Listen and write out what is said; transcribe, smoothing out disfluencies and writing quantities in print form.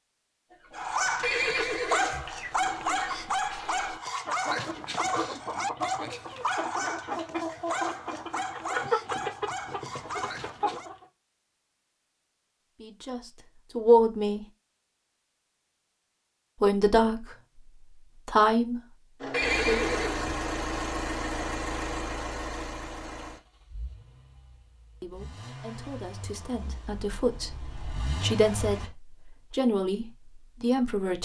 Be just toward me, for in the dark, time and told us to stand at the foot. She then said, "Generally, the Emperor